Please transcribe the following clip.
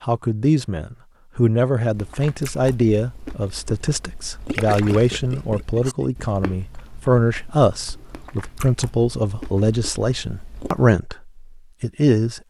How could these men, who never had the faintest idea of statistics, valuation, or political economy, furnish us with principles of legislation? Not rent. It is